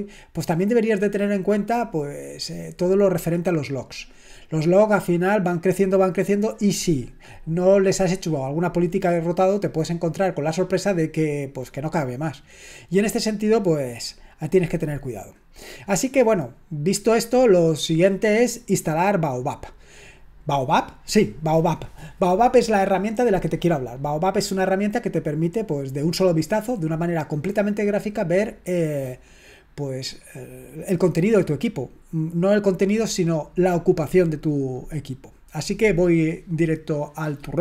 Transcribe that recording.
pues también deberías de tener en cuenta pues todo lo referente a los logs. Los logs al final van creciendo y si no les has hecho alguna política de rotado te puedes encontrar con la sorpresa de que pues que no cabe más. Y en este sentido pues tienes que tener cuidado. Así que bueno, visto esto, lo siguiente es instalar Baobab. ¿Baobab? Sí, Baobab. Baobab es la herramienta de la que te quiero hablar. Baobab es una herramienta que te permite, pues, de un solo vistazo, de una manera completamente gráfica, ver el contenido de tu equipo. No el contenido, sino la ocupación de tu equipo. Así que voy directo al tutorial.